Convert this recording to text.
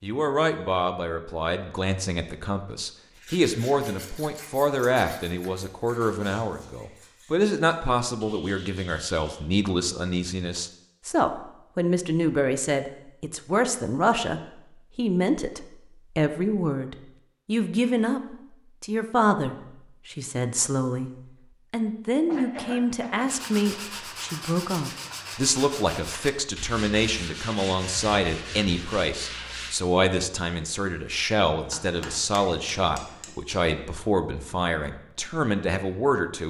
"You are right, Bob," I replied, glancing at the compass. "He is more than a point farther aft than he was a quarter of an hour ago. But is it not possible that we are giving ourselves needless uneasiness?" So, when Mr. Newberry said, "It's worse than Russia," he meant it. Every word. "You've given up to your father," she said slowly. "And then you came to ask me—" She broke off. This looked like a fixed determination to come alongside at any price, so I this time inserted a shell instead of a solid shot, which I had before been firing, determined to have a word or two